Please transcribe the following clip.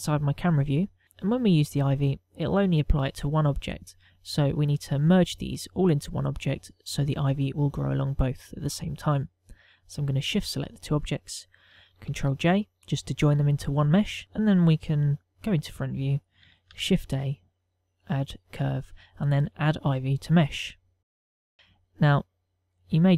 inside my camera view, and when we use the IV, it'll only apply it to one object, so we need to merge these all into one object so the IV will grow along both at the same time. So I'm going to shift select the two objects, Ctrl J just to join them into one mesh, and then we can go into front view, Shift A, add curve, and then add IV to mesh. Now you may